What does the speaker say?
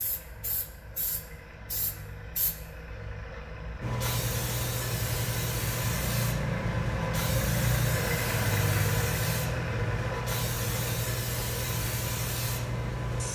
(no speech)